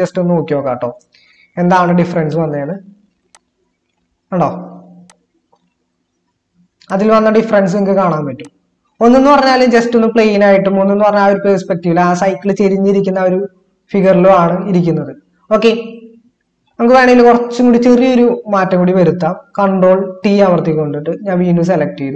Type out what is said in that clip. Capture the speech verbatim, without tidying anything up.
Just ഒന്ന് നോക്കി നോക്കാം കേട്ടോ എന്താണ് ഡിഫറൻസ് വന്നതെന്ന്. കണ്ടോ, അതിൽ വന്ന ഡിഫറൻസ് നിങ്ങൾക്ക് കാണാൻ പറ്റും. ഒന്നെന്ന് പറഞ്ഞാൽ ജസ്റ്റ് ഒന്ന് പ്ലെയിൻ ആയിട്ടും, ഒന്നെന്ന് പറഞ്ഞാൽ ആ ഒരു പെർസ്പെക്റ്റീവിൽ ആ സൈക്കിൾ ചെരിഞ്ഞിരിക്കുന്ന ഒരു ഫിഗറിലും ആണ് ഇരിക്കുന്നത്. ഓക്കെ, നമുക്ക് വേണമെങ്കിൽ കുറച്ചും കൂടി ചെറിയൊരു മാറ്റം കൂടി വരുത്താം. കൺട്രോൾ ടി അമർത്തിക്കൊണ്ടിട്ട് ഞാൻ വീണ്ടും സെലക്ട് ചെയ്തു.